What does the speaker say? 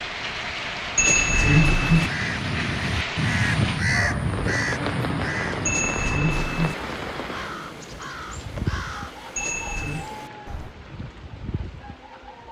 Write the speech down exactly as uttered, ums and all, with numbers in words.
(no speech)